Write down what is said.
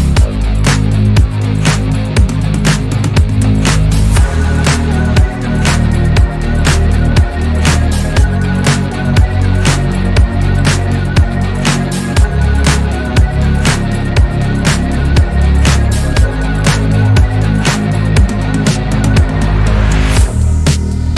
(no speech)